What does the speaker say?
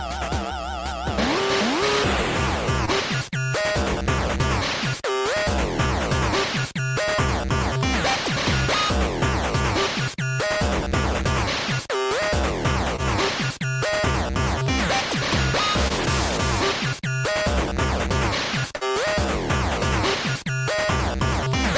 (no speech)